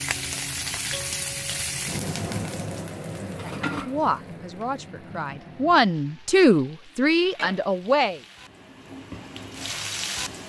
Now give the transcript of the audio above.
Walk, as Rochford cried. 1, 2, 3, and away!